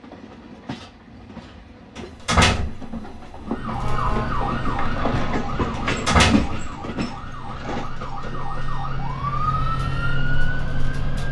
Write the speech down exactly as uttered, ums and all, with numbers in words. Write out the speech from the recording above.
(no speech)